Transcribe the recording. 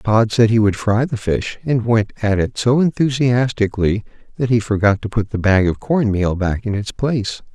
Pod said he would fry the fish and went at it so enthusiastically that he forgot to put the bag of cornmeal back in its place.